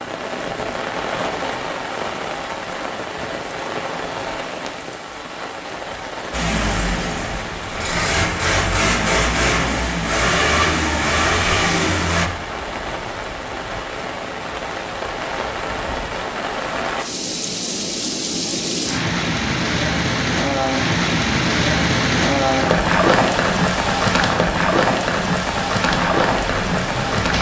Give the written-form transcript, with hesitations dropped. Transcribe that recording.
(no speech)